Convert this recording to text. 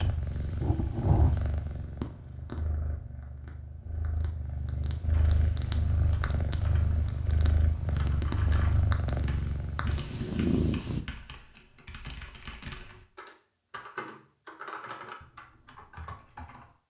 (no speech)